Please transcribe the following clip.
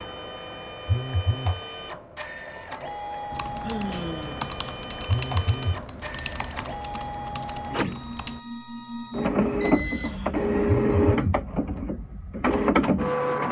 (no speech)